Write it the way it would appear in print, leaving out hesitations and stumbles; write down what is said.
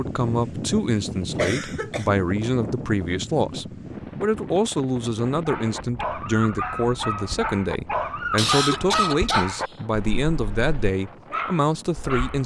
would come up 2 instants late by reason of the previous loss, but it also loses another instant during the course of the second day, and so the total lateness by the end of that day amounts to 3 instants.